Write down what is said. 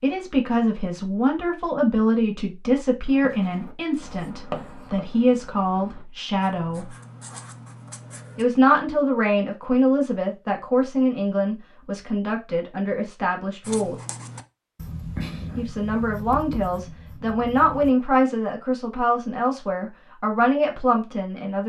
It is because of his wonderful ability to disappear in an instant that he is called Shadow. It was not until the reign of Queen Elizabeth that coursing in England was conducted under established rules. Keeps a number of longtails that, when not winning prizes at Crystal Palace and elsewhere, are running at Plumpton and other